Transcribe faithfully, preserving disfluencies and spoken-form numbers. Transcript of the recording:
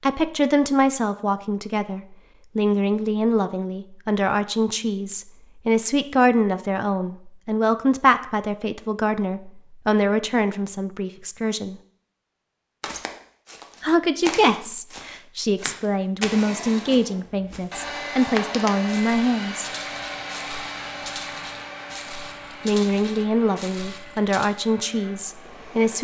I pictured them to myself walking together, lingeringly and lovingly, under arching trees, in a sweet garden of their own, and welcomed back by their faithful gardener on their return from some brief excursion. "How could you guess?" she exclaimed with the most engaging frankness, and placed the volume in my hands. Lingeringly and lovingly, under arching trees, in a sweet